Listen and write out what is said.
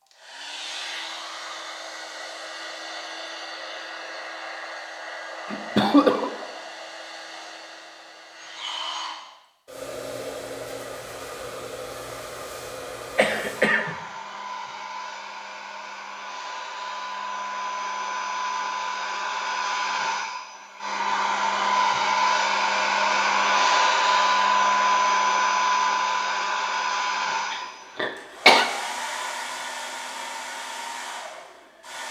(no speech)